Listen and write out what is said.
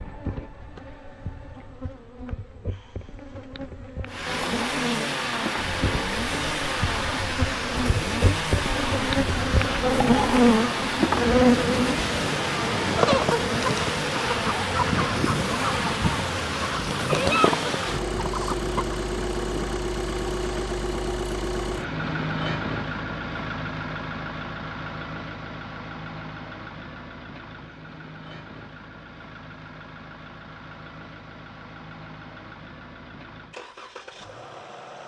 (no speech)